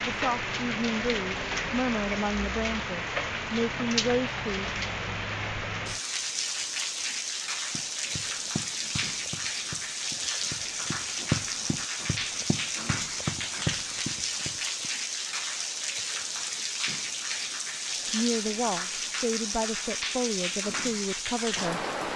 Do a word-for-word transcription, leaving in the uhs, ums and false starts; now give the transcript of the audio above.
The soft evening breeze murmured among the branches, making the rose trees near the wall, shaded by the thick foliage of a tree which covered her,